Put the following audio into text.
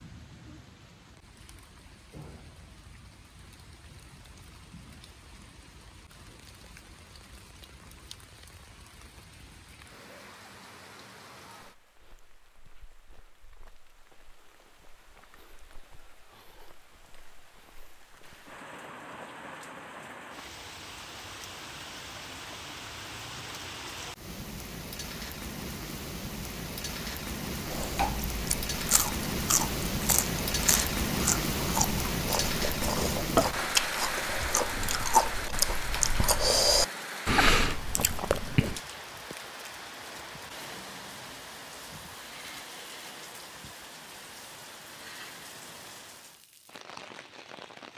(no speech)